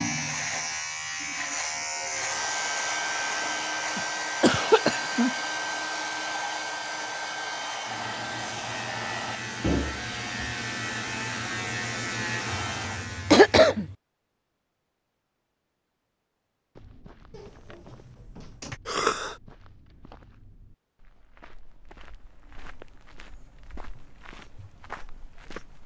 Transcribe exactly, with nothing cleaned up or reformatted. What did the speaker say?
(no speech)